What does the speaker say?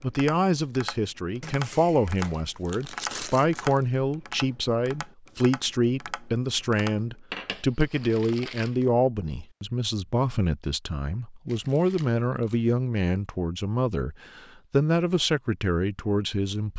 but the eyes of this history can follow him westward, by Cornhill, Cheapside, Fleet Street, and the Strand, to Piccadilly and the Albany. Mrs. Boffin at this time was more the manner of a young man towards a mother than that of a secretary towards his employer.